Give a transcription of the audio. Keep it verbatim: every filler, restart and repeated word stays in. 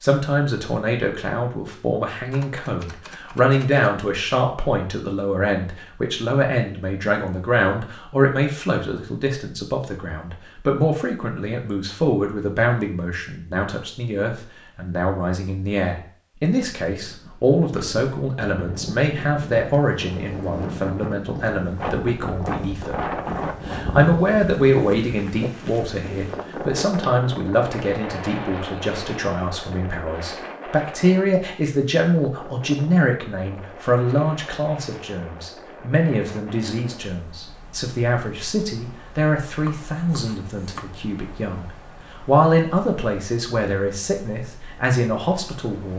Sometimes a tornado cloud will form a hanging cone, running down to a sharp point at the lower end, which lower end may drag on the ground, or it may float a little distance above the ground, but more frequently it moves forward with a bounding motion, now touching the earth and now rising in the air. In this case, all of the so-called elements may have their origin in one fundamental element that we call the ether. I'm aware that we are wading in deep water here, but sometimes we love to get into deep water just to try our swimming powers. Bacteria is the general or generic name for a large class of germs, many of them disease germs. So of the average city, there are three thousand of them to the cubic yard, while in other places where there is sickness, as in a hospital ward,